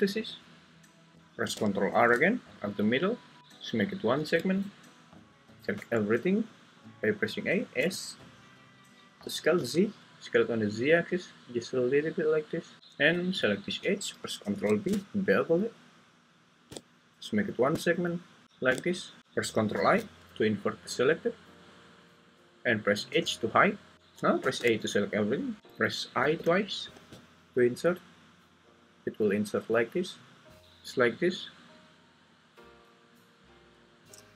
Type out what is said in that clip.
vertices. Press Ctrl R again at the middle to make it one segment. Select everything by pressing A, S. To scale Z, scale it on the Z axis, just a little bit like this. And select this edge, press Ctrl B, bevel it. To make it one segment like this. Press Ctrl I to invert the selected. And press H to hide. Now press A to select everything. Press I twice to insert. It will insert like this. Just like this.